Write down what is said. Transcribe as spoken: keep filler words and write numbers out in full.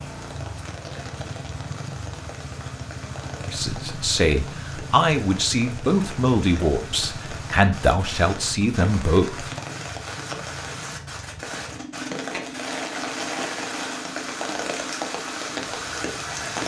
Say, I would see both Mouldiwarps, and thou shalt see them both.